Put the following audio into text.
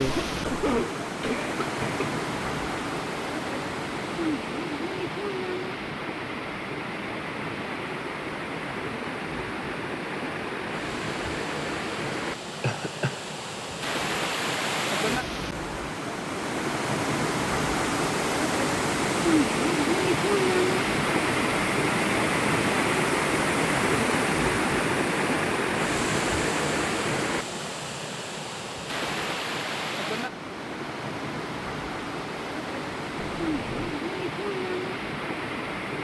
(no speech)